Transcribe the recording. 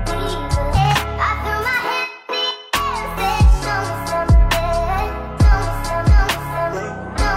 (no speech)